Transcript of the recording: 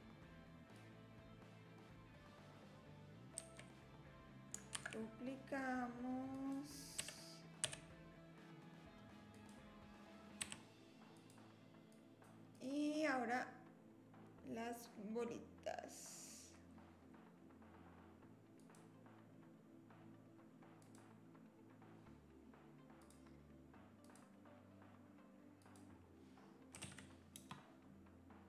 Duplicamos. Y ahora las bolitas.